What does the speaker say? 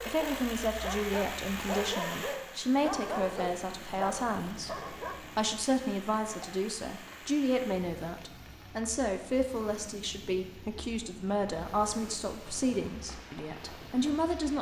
If everything is left to Juliet unconditionally, she may take her affairs out of Hale's hands. I should certainly advise her to do so. Juliet may know that, and so, fearful lest he should be accused of murder, asked me to stop the proceedings. Juliet. And your mother does not